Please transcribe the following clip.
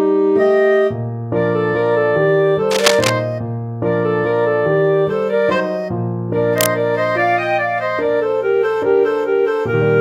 (no speech)